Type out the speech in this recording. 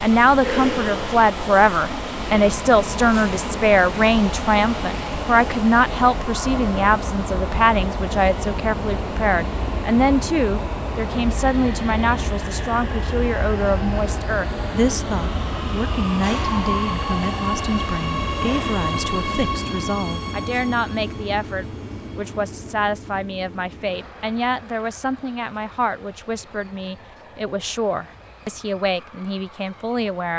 And now the comforter fled forever, and a still sterner despair reigned triumphant, for I could not help perceiving the absence of the paddings which I had so carefully prepared. And then, too, there came suddenly to my nostrils the strong peculiar odor of moist earth. This thought, working night and day in Clement Austin's brain, gave rise to a fixed resolve. I dared not make the effort which was to satisfy me of my fate, and yet there was something at my heart which whispered me it was sure. He awake, and he became fully aware